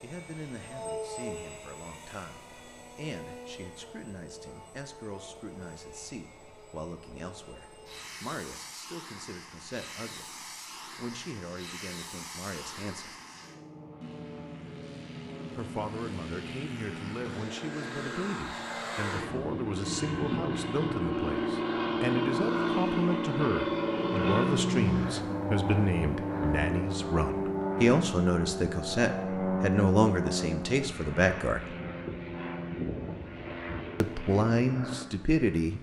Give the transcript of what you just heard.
She had been in the habit of seeing him for a long time, and she had scrutinized him as girls scrutinize a seat while looking elsewhere. Marius still considered Cosette ugly, when she had already begun to think Marius handsome. Her father and mother came here to live when she was but a baby, and before there was a single house built in the place, and it is out of compliment to her that one of the streams has been named Nanny's Run. He also noticed that Cosette had no longer the same taste for the back garden. With blind stupidity,